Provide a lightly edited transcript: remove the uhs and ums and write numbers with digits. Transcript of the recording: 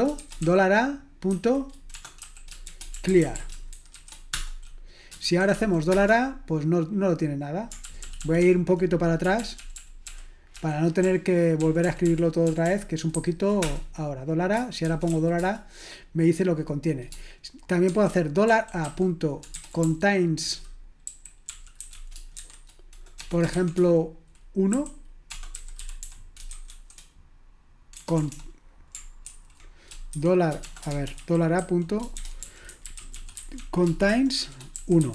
$a.clear. Si ahora hacemos $a, pues no lo tiene nada. Voy a ir un poquito para atrás para no tener que volver a escribirlo todo otra vez, que es un poquito ahora. $a, si ahora pongo $a, me dice lo que contiene. También puedo hacer $a.contains, por ejemplo, 1 con $a.contains 1.